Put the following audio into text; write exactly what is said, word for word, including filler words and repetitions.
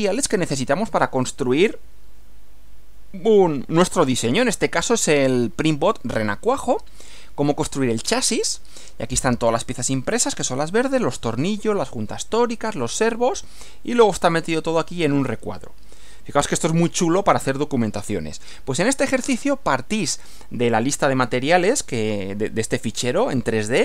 que necesitamos para construir un, nuestro diseño. En este caso es el Printbot Renacuajo. Cómo construir el chasis. Y aquí están todas las piezas impresas, que son las verdes, los tornillos, las juntas tóricas, los servos. Y luego está metido todo aquí en un recuadro. Fijaos que esto es muy chulo para hacer documentaciones. Pues en este ejercicio partís de la lista de materiales que, de, de este fichero en tres D.